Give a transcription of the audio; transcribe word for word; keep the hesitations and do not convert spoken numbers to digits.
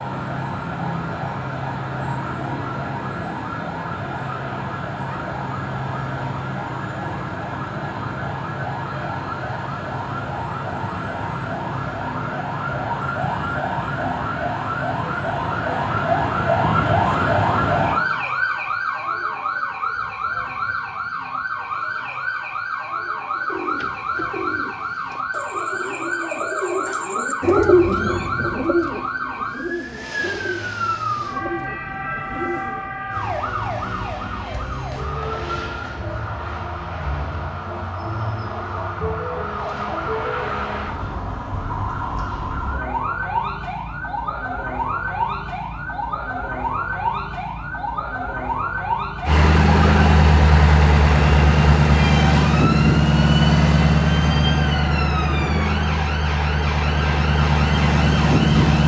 (no speech)